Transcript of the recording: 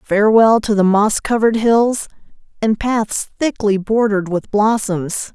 Farewell to the moss-covered hills and paths thickly bordered with blossoms.